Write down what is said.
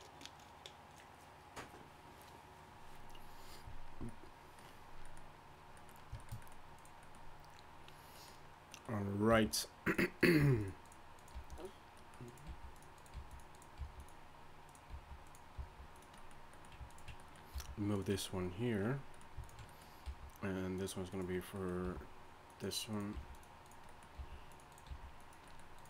All right. Move this one here, and this one's going to be for this one.